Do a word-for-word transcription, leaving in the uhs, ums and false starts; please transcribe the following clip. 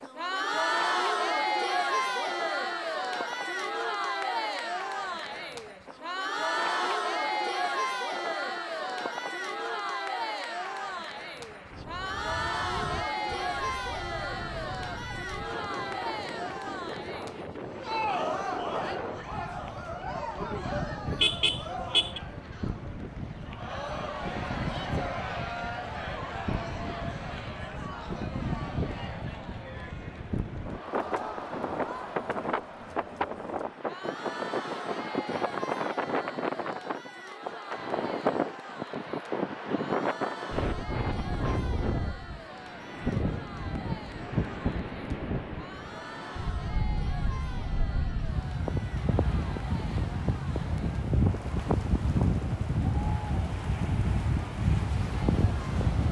(no speech)